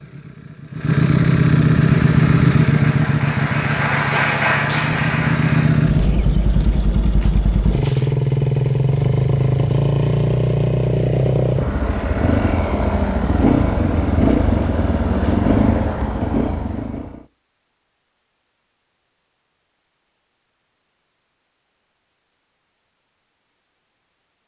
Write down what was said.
(no speech)